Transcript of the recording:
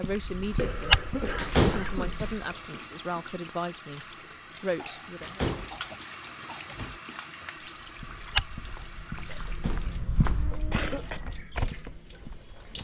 wrote immediately, reporting for my sudden absence as Ralph had advised me. Wrote with a...